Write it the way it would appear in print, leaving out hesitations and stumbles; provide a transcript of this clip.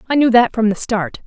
I knew that from the start.